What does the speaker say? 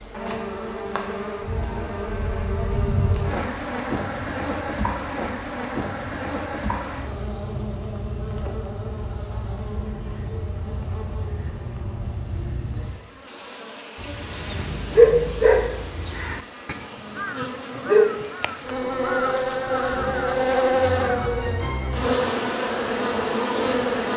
(no speech)